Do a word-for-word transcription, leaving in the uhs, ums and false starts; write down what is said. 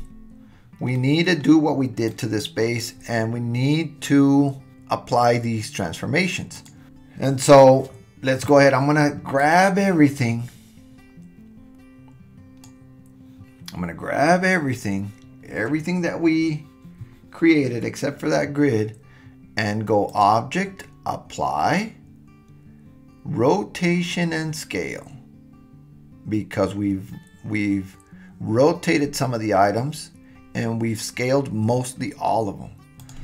we need to do what we did to this base, and we need to apply these transformations. And so let's go ahead. I'm gonna grab everything. I'm gonna grab everything, everything that we created except for that grid, and go Object, Apply, Rotation and Scale, because we've we've rotated some of the items and we've scaled mostly all of them.